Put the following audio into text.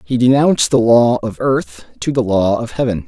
He denounced the law of earth to the law of heaven.